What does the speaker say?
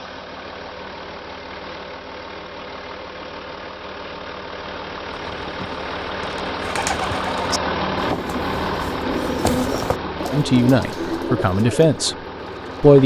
To unite for common defense.